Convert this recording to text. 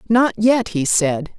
"Not yet," he said.